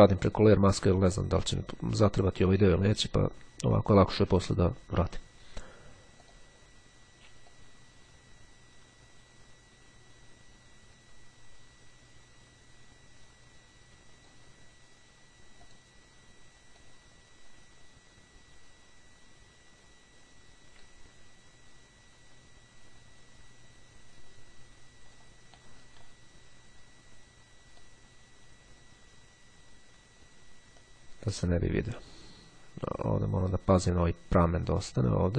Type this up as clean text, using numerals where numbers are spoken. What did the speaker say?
radim preko layer maska jer ne znam da li će mi zatrebati ovaj deo ili neće, pa ovako je lako što je posle da vratim. Da se ne bi vidio. Ovdje moram da pazim na ovaj pramen da ostane ovdje.